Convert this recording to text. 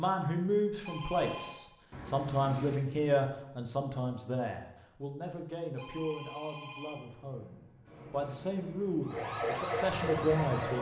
Man who moves from place, sometimes living here and sometimes there, will never gain a pure and ardent love of home. By the same rule, a succession of wives will